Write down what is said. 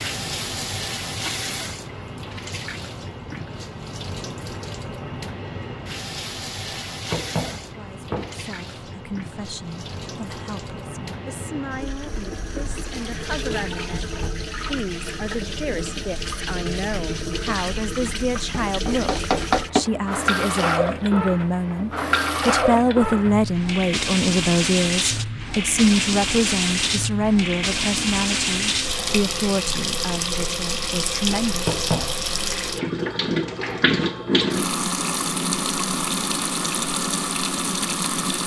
Confession of helplessness. The smile and the kiss and the hug around the neck. These are the dearest gifts I know. How does this dear child look? She asked of Isabel, lingering a moment. It fell with a leaden weight on Isabel's ears. It seemed to represent the surrender of a personality. The authority of the church was tremendous.